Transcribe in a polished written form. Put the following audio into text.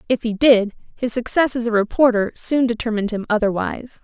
If he did, his success as a reporter soon determined him otherwise.